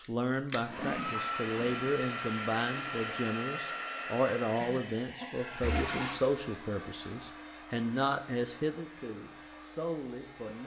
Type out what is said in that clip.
Learn by practice to labor and combine for generous or at all events for public and social purposes, and not as hitherto solely for